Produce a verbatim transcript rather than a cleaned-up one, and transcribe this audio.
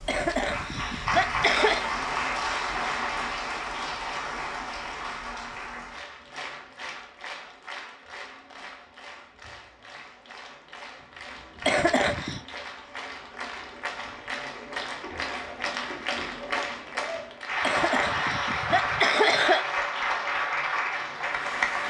(no speech)